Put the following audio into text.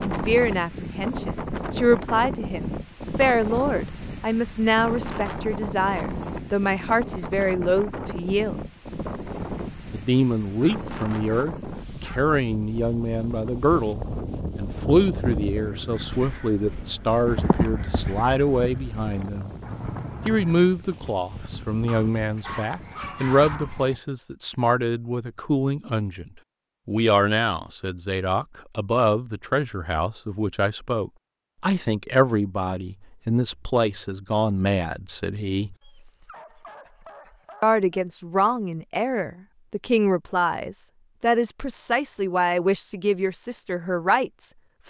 In fear and apprehension she replied to him, "Fair lord, I must now respect your desire, though my heart is very loath to yield." The Demon leaped from the earth, carrying the young man by the girdle, and flew through the air so swiftly that the stars appeared to slide away behind them. He removed the cloths from the young man's back, and rubbed the places that smarted with a cooling unguent. "We are now," said Zadok, "above the treasure house of which I spoke." "I think everybody in this place has gone mad," said he. "Guard against wrong and error," the king replies. "That is precisely why I wish to give your sister her rights,